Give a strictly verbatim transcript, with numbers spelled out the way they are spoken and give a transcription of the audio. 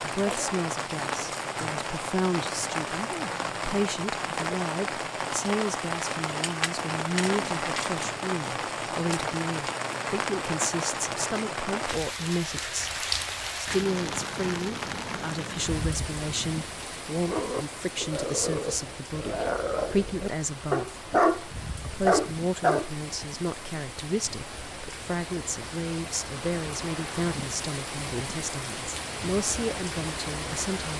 Breath smells of gas. There is profound stupor. A patient, if alive, exhales gas from their lungs when moved into a fresh room or into the air. Treatment consists of stomach pump or emetics, stimulates freely, artificial respiration, warmth and friction to the surface of the body. Treatment as above. Post-mortem appearance is not characteristic, but fragments of leaves or berries may be found in the stomach and the intestines. Nausea and vomiting are sometimes